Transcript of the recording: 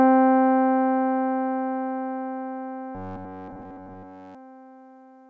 (no speech)